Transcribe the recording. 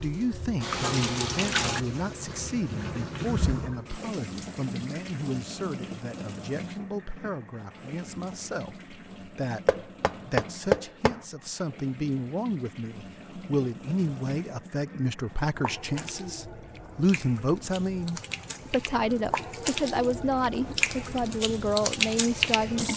Do you think that in the event of your not succeeding in forcing an apology from the man who inserted that objectionable paragraph against myself, that such hints of something being wrong with me will in any way affect Mr. Packer's chances? Losing votes, I mean? I tied it up because I was naughty. I grabbed the little girl, made me strive to